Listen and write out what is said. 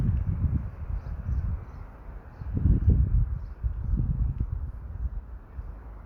(no speech)